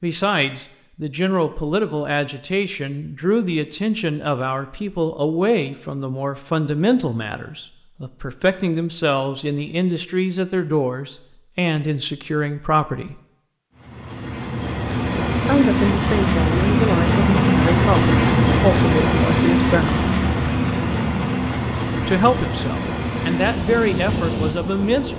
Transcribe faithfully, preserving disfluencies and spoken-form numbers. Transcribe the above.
Besides, the general political agitation drew the attention of our people away from the more fundamental matters of perfecting themselves in the industries at their doors and in securing property. And up in the same family is a life of Missouri Carpenter, also written by Pierce Brown. To help himself, and that very effort was of immense